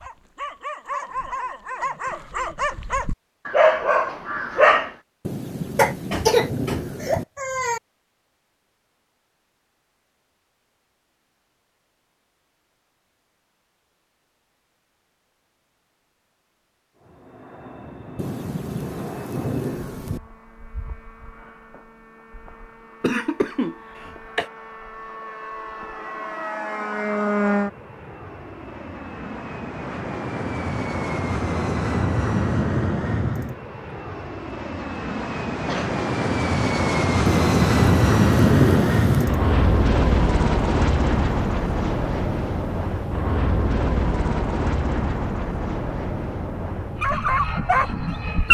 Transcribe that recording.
(no speech)